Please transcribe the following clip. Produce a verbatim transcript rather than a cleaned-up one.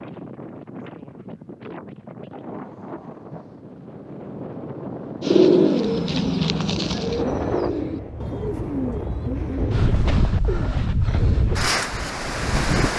(no speech)